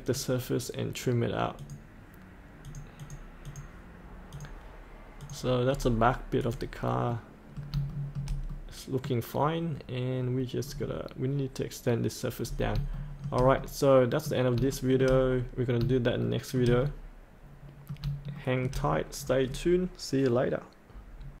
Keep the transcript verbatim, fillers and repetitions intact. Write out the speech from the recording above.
the surface and trim it out. So that's the back bit of the car. It's looking fine, and we just gotta we need to extend this surface down. Alright, so that's the end of this video. We're gonna do that in the next video. Hang tight, stay tuned, see you later.